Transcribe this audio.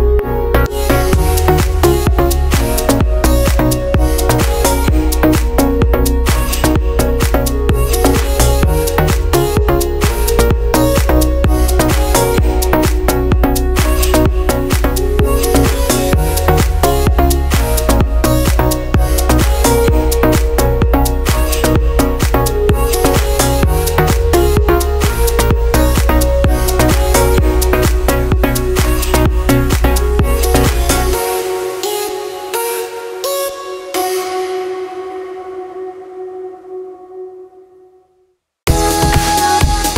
(no speech)